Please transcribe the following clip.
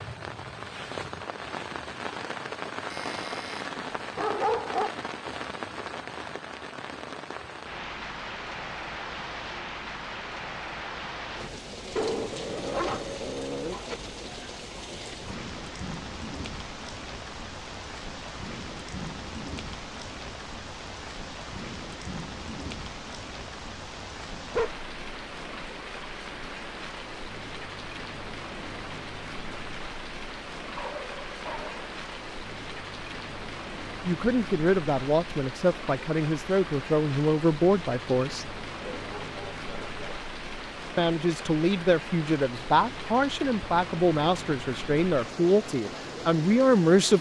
You couldn't get rid of that watchman except by cutting his throat or throwing him overboard by force. Manages to lead their fugitives back, harsh and implacable masters restrain their cruelty, and we are merciful